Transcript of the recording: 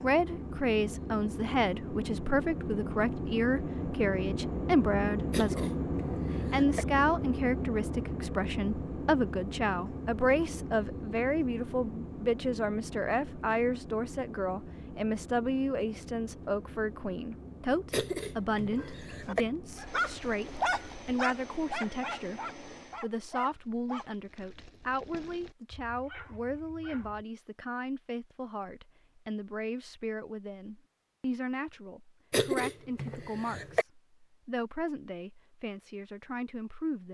Red Craze owns the head, which is perfect with the correct ear carriage and broad muzzle, and the scowl and characteristic expression of a good chow. A brace of very beautiful bitches are Mr. F. Ayer's Dorset Girl and Miss W. Aston's Oakford Queen. Coat, abundant, dense, straight, and rather coarse in texture, with a soft woolly undercoat. Outwardly, the chow worthily embodies the kind, faithful heart and the brave spirit within. These are natural, correct, and typical marks, though present-day fanciers are trying to improve them.